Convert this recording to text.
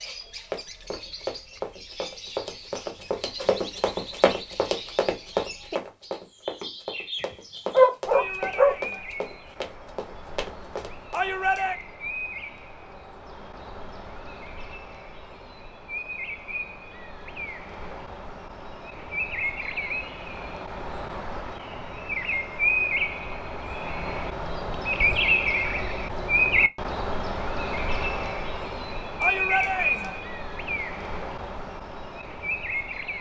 Are you ready?